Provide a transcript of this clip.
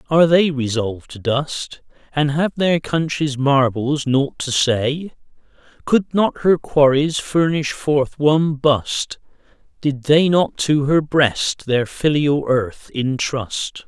Are they resolved to dust, and have their country's marbles naught to say? Could not her quarries furnish forth one bust, did they not to her breast their filial earth intrust?